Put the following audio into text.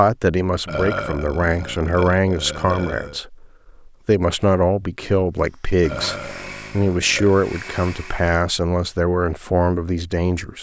thought that he must break from the ranks and harangue his comrades. They must not all be killed like pigs, and he was sure it would come to pass unless they were informed of these dangers.